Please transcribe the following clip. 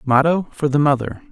Motto for the Mother.